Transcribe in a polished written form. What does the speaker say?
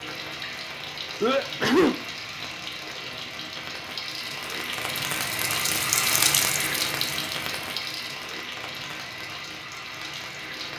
(no speech)